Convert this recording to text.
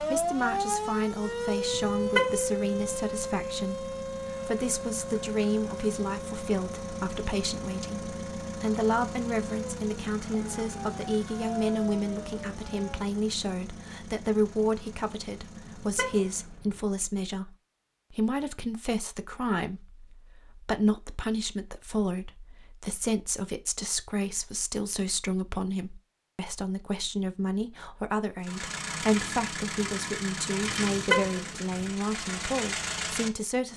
Mr. March's fine old face shone with the serenest satisfaction, for this was the dream of his life fulfilled after patient waiting, and the love and reverence in the countenances of the eager young men and women looking up at him plainly showed that the reward he coveted was his in fullest measure. He might have confessed the crime, but not the punishment that followed. The sense of its disgrace was still so strong upon him, rest on the question of money or other aid, and the fact that he was written to, nay, the very delay in writing at all, seemed to certify